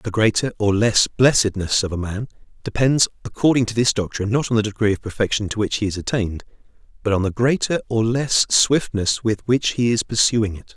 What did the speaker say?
The greater or less blessedness of a man depends, according to this doctrine, not on the degree of perfection to which he is attained, but on the greater or less swiftness with which he is pursuing it.